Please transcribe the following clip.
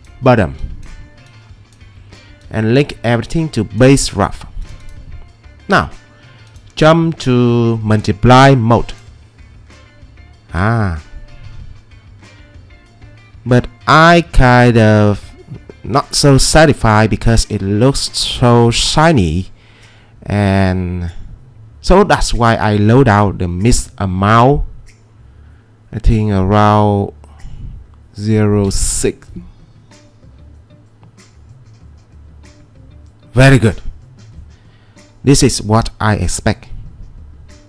bottom and link everything to base rough. Now jump to multiply mode. But I kind of not so satisfied because it looks so shiny, and so that's why I load out the mix amount. I think around 0.6. Very good. This is what I expect.